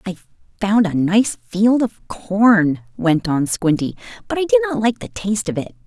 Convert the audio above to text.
"I found a nice field of corn," went on Squinty, "but I did not like the taste of it.